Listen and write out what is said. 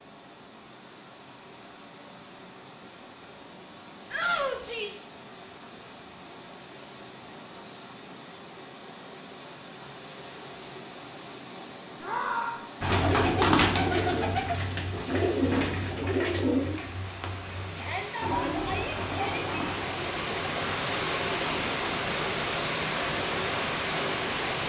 Oh, jeez! Are you kidding me?